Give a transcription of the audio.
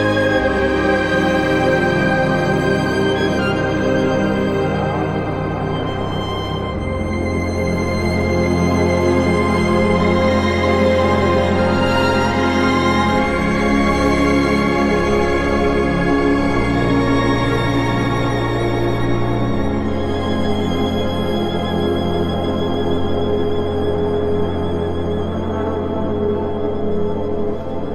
(no speech)